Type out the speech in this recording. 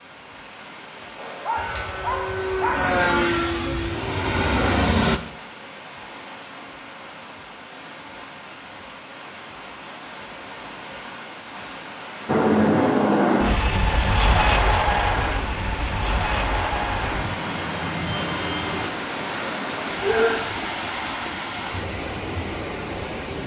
(no speech)